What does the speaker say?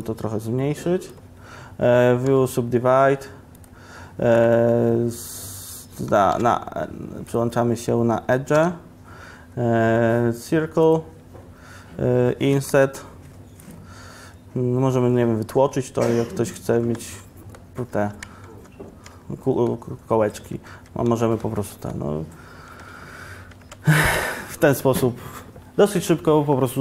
To trochę zmniejszyć. View Subdivide. Przełączamy się na Edge. Circle. Inset. Możemy, nie wiem, wytłoczyć to, jak ktoś chce mieć te kołeczki. A możemy po prostu w ten sposób dosyć szybko po prostu